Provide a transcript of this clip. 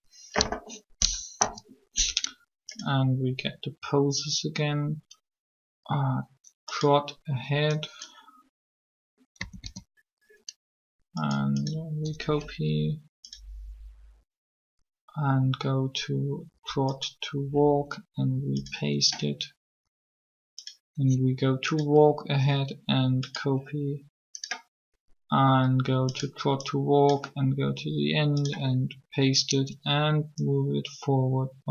And we get the poses again. Quad ahead. And we copy and go to quad to walk, and we paste it. And we go to walk ahead and copy, and go to quad to walk and go to the end and paste it and move it forward